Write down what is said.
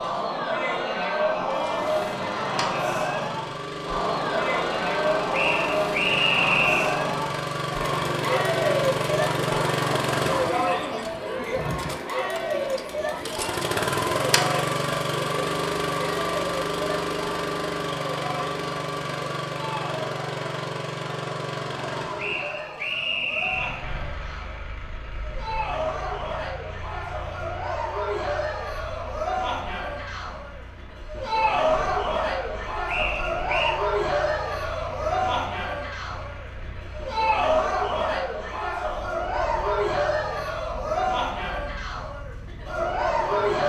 (no speech)